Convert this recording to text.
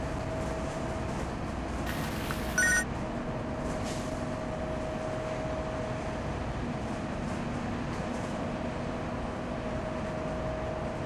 (no speech)